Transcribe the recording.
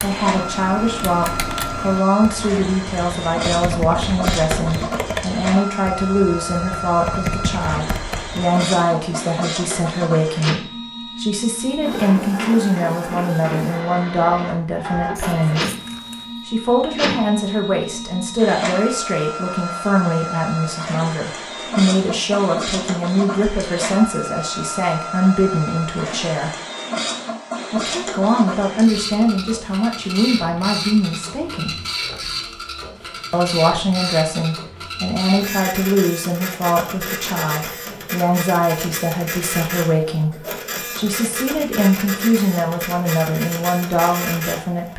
I had a childish walk, a long suite of details of Idell's washing and dressing, and Annie tried to lose, in her frolic with the child, the anxieties that had beset her waking. She succeeded in confusing them with one another in one dull and definite pain. She folded her hands at her waist and stood up very straight, looking firmly at Mrs. Munger, who made a show of taking a new grip of her senses as she sank unbidden into a chair. I can't go on without understanding just how much you mean by my being mistaken. I was washing and dressing, and Annie tried to lose, in her frolic with the child, the anxieties that had beset her waking. She succeeded in confusing them with one another in one dull, indefinite